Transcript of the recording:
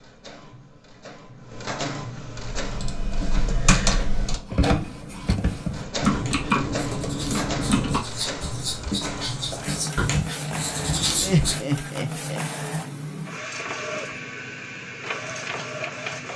(no speech)